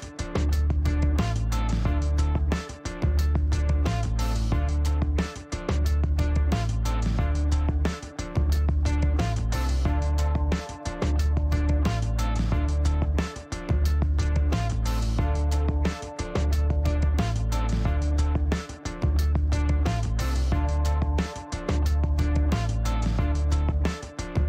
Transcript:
(no speech)